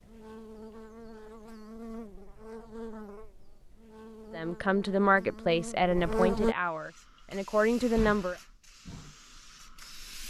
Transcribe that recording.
Them come to the marketplace at an appointed hour, and according to the number